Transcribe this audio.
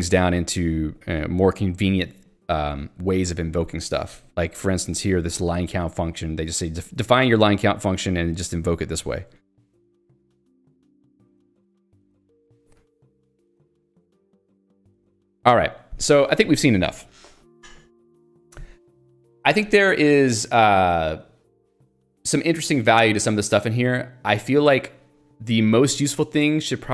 down into more convenient ways of invoking stuff. Like for instance here, this line count function, they just say define your line count function and just invoke it this way. All right, so I think we've seen enough. I think there is some interesting value to some of the stuff in here. I feel like the most useful thing should probably